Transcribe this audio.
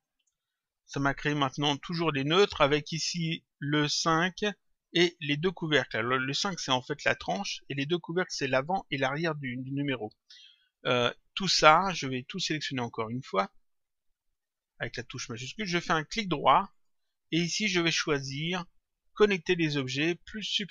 Ça m'a créé maintenant toujours des neutres avec ici le 5 et les deux couvercles. Alors, le 5 c'est en fait la tranche et les deux couvercles c'est l'avant et l'arrière du numéro. Tout ça, je vais tout sélectionner encore une fois avec la touche majuscule. Je fais un clic droit et ici je vais choisir connecter les objets plus